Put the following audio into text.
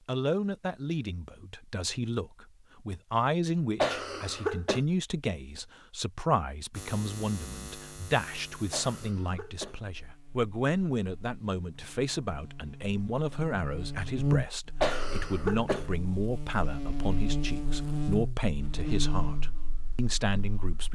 Alone at that leading boat does he look, with eyes in which, as he continues to gaze, surprise becomes wonderment, dashed with something like displeasure. Were Gwen Wynne at that moment to face about and aim one of her arrows at his breast, it would not bring more pallor upon his cheeks, nor pain to his heart. Stand in groups